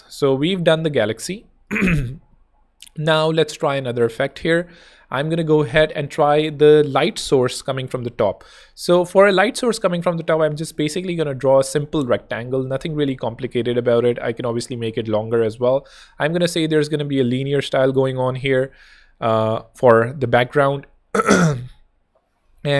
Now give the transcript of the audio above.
So we've done the galaxy. Now let's try another effect here. I'm going to go ahead and try the light source coming from the top. So for a light source coming from the top, I'm just basically going to draw a simple rectangle, nothing really complicated about it. I can obviously make it longer as well. I'm going to say there's going to be a linear style going on here for the background. And